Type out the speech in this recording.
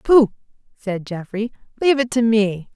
"Pooh," said Geoffrey. "Leave it to me.